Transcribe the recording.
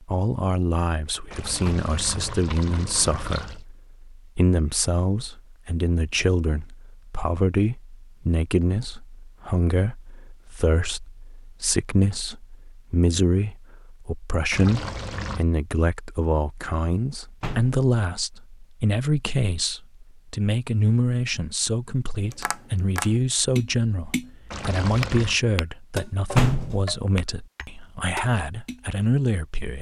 All our lives we have seen our sister women suffer, in themselves and in their children, poverty, nakedness, hunger, thirst, sickness, misery, oppression, and neglect of all kinds. And the last, in every case, to make enumeration so complete and reviews so general that I might be assured that nothing was omitted. I had, at an earlier period,